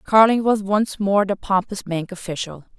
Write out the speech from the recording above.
Carling was once more the pompous bank official.